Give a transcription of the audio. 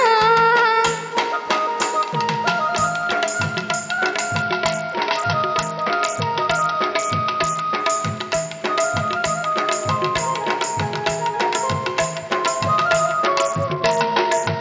(no speech)